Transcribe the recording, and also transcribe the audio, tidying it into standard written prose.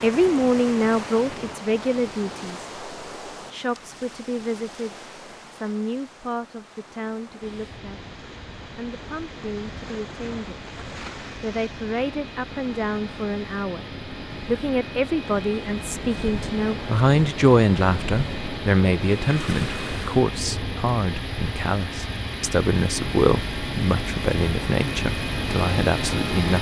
Every morning now brought its regular duties. Shops were to be visited, some new part of the town to be looked at, and the pump room to be attended, where they paraded up and down for an hour, looking at everybody and speaking to no one. Behind joy and laughter, there may be a temperament, coarse, hard, and callous, stubbornness of will, and much rebellion of nature, till I had absolutely nothing